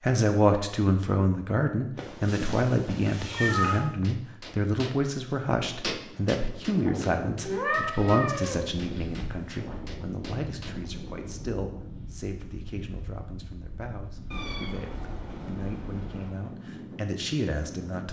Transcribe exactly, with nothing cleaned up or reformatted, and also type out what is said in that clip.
As I walked to and fro in the garden, and the twilight began to close around me, their little voices were hushed in that peculiar silence which belongs to such an evening in the country, when the lightest trees are quite still, save for the occasional droppings from their boughs, prevailed. The night wind came out, and that she had asked him not to